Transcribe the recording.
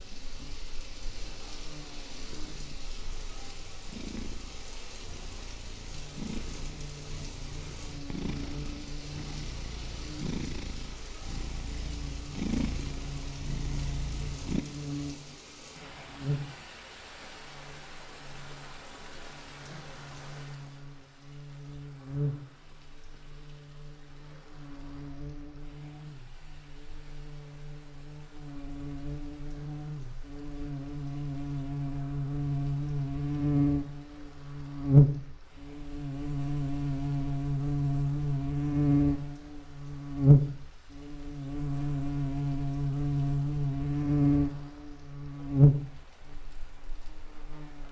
(no speech)